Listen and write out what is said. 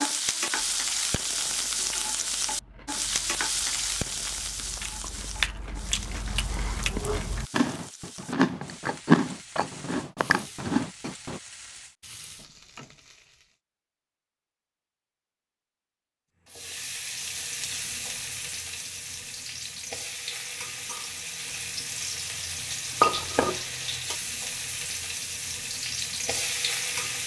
(no speech)